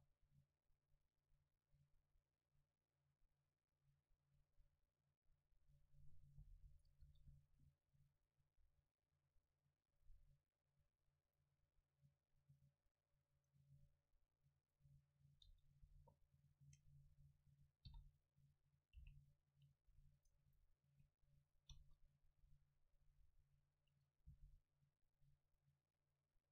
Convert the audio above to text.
(no speech)